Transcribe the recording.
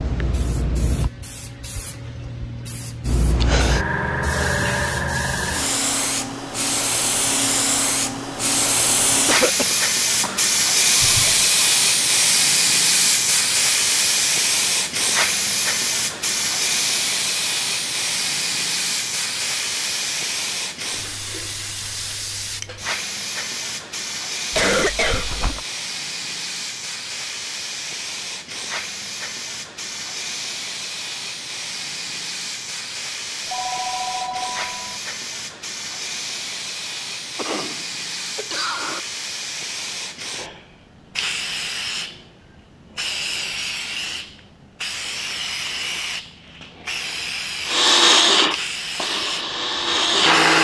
(no speech)